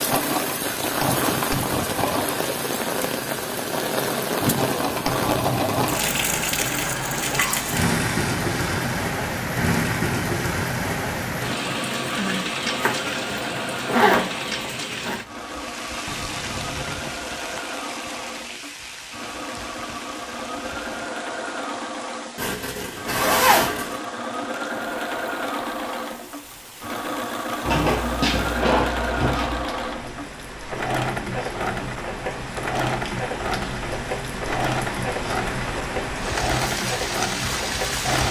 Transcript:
(no speech)